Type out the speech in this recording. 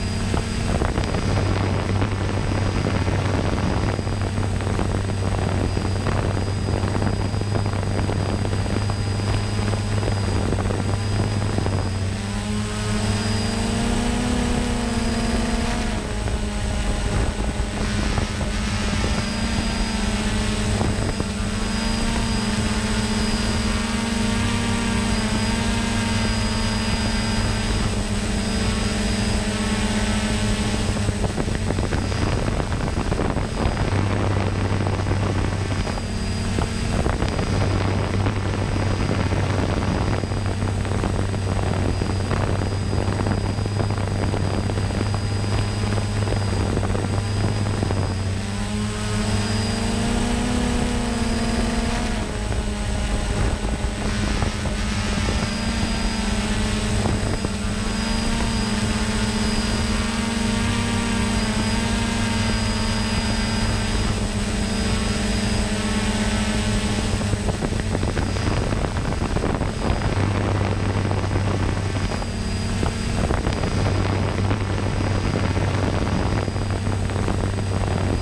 (no speech)